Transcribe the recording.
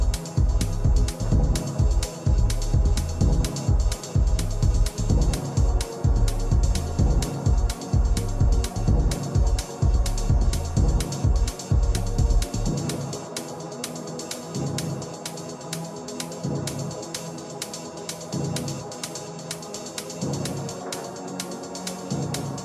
(no speech)